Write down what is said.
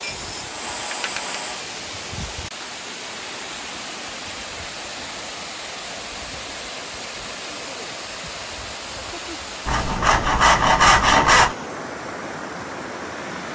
(no speech)